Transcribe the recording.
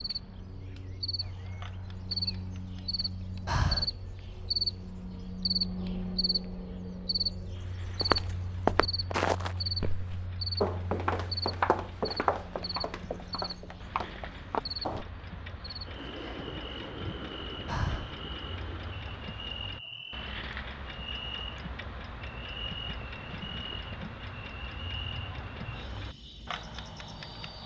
(no speech)